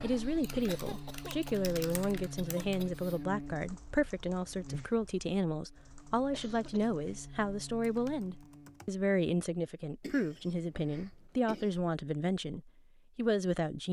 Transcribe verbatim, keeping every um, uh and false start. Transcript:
It is really pitiable, particularly when one gets into the hands of a little blackguard, perfect in all sorts of cruelty to animals. All I should like to know is how the story will end. Is very insignificant, proved, in his opinion, the author's want of invention. He was without genius.